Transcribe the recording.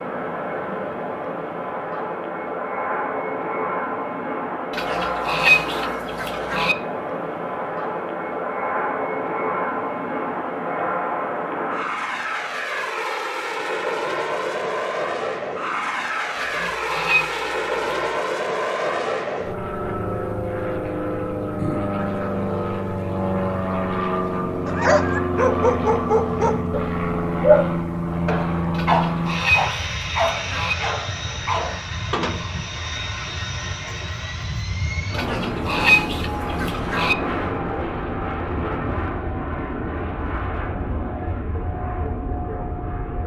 (no speech)